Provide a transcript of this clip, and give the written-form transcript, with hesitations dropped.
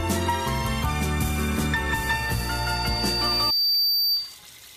(no speech)